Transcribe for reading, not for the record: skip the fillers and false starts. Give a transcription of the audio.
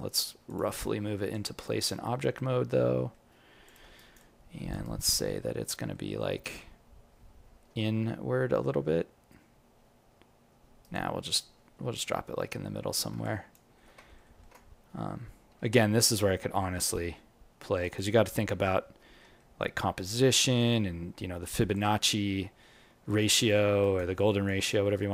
Let's roughly move it into place in object mode though. And let's say that it's going to be like inward a little bit. Now we'll just drop it like in the middle somewhere. Again, this is where I could honestly play, because you got to think about like composition and, you know, the Fibonacci ratio or the golden ratio, whatever you want